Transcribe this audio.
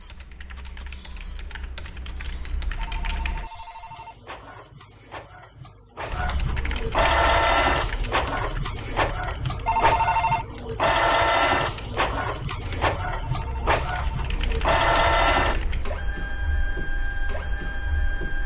(no speech)